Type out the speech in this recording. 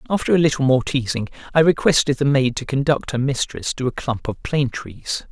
After a little more teasing, I requested the maid to conduct her mistress to a clump of plane trees.